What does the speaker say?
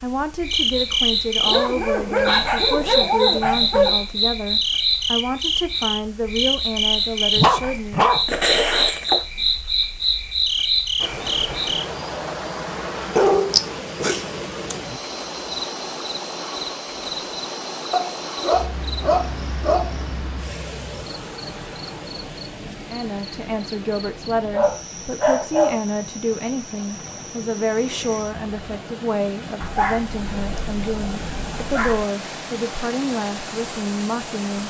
I wanted to get acquainted all over again before she grew beyond me altogether. I wanted to find the real Anna the letters showed me. Anna to answer Gilbert's letter, but coaxing Anna to do anything was a very sure and effective way of preventing her from doing it. At the door, the departing laugh rippling mockingly.